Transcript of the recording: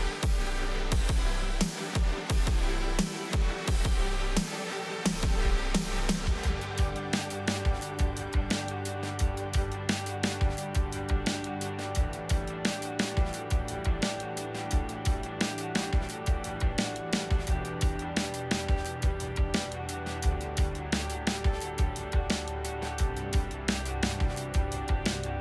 (no speech)